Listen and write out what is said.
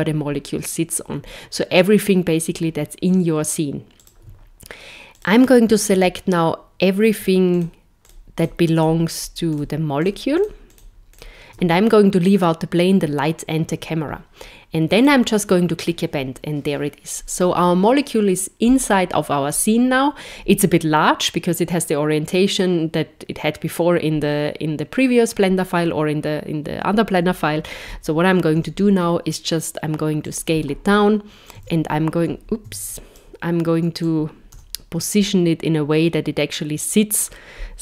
the molecule sits on. So everything basically that's in your scene. I'm going to select now everything that belongs to the molecule. And I'm going to leave out the plane, the light and the camera. And then I'm just going to click append, and there it is. So our molecule is inside of our scene now. It's a bit large because it has the orientation that it had before in the previous Blender file or in the other Blender file. So what I'm going to do now is just I'm going to scale it down, and I'm going to position it in a way that it actually sits